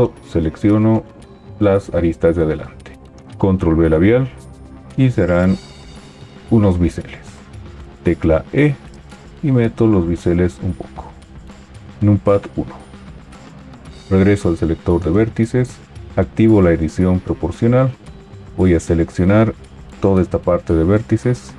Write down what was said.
selecciono las aristas de adelante. Control V labial y serán unos biseles. Tecla E y meto los biseles un poco. Numpad 1. Regreso al selector de vértices, activo la edición proporcional. Voy a seleccionar toda esta parte de vértices